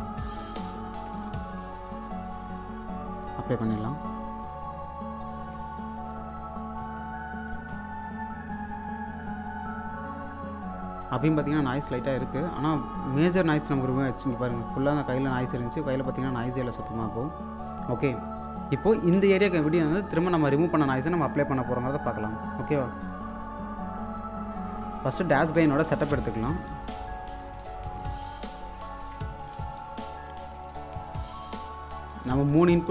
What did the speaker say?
Apply பண்ணிடலாம். அப்பயும் பார்த்திங்கன்னா நாய்ஸ் லைட்டாக இருக்குது. ஆனால் மேஜர் நாய்ஸ் நமக்கு ரொம்ப வச்சுங்க பாருங்கள். ஃபுல்லாக அந்த கையில் நாய்ஸ் இருந்துச்சு. கையில் பார்த்திங்கன்னா நாய்ஸே இல்லை சுத்தமாக இருக்கும். ஓகே, இப்போது இந்த ஏரியாவுக்கு எப்படி வந்து திரும்ப நம்ம ரிமூவ் பண்ண நாய்ஸை நம்ம அப்ளை பண்ண போகிறோங்கிறத பார்க்கலாம். ஓகேவா? ஃபஸ்ட்டு டேஷ் லைனோட செட்டப் எடுத்துக்கலாம். நம்ம 3 இன்புட்